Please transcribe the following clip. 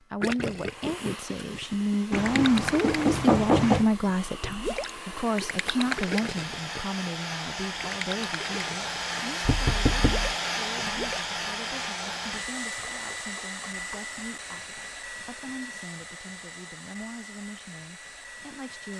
I wonder what Aunt would say if she knew what I am so earnestly watching through my glass at times. Of course, I cannot prevent him from promenading on the beach all day if he chooses. Up on the sand that pretends to read the memoirs of a missionary, Aunt likes to